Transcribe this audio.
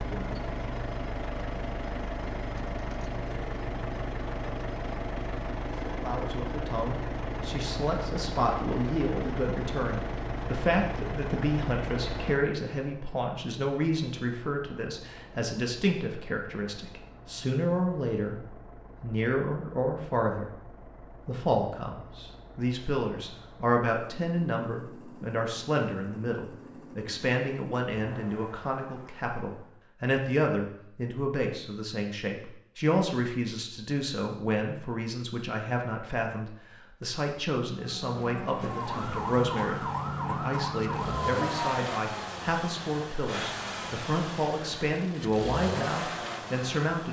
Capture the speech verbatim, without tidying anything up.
Flowers over the tongue. She selects a spot that will yield a good return. The fact that the bee huntress carries a heavy paunch is no reason to refer to this as a distinctive characteristic. Sooner or later, nearer or farther, the fall comes. These pillars are about ten in number and are slender in the middle, expanding at one end into a conical capital, and at the other into a base of the same shape. She also refuses to do so when, for reasons which I have not fathomed, the site chosen is some way up in the tuft of rosemary, and isolated on every side by half a score of pillars, the front hall expanding into a wide mouth and surmounted